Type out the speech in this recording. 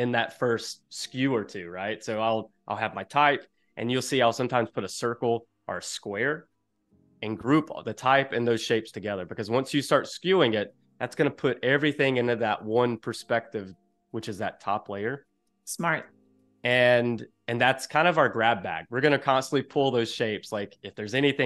in that first skew or two, right? So I'll have my type, and you'll see I'll sometimes put a circle or a square and group the type and those shapes together, because once you start skewing it, that's going to put everything into that one perspective, which is that top layer. Smart. And that's kind of our grab bag. We're going to constantly pull those shapes. Like if there's anything